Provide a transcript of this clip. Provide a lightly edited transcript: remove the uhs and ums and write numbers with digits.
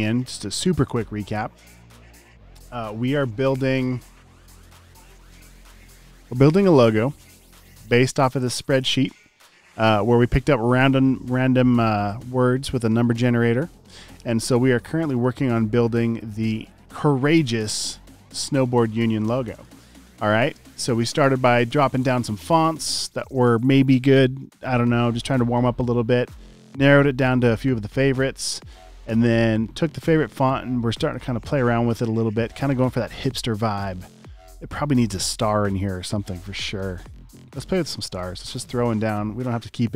And just a super quick recap. We're building a logo based off of the spreadsheet where we picked up random words with a number generator. And so we are currently working on building the Courageous Snowboard Union logo. All right. So we started by dropping down some fonts that were maybe good. I don't know, just trying to warm up a little bit. Narrowed it down to a few of the favorites. And then took the favorite font and we're starting to kind of play around with it a little bit, kind of going for that hipster vibe. It probably needs a star in here or something for sure. Let's play with some stars. Let's just throw in down. We don't have to keep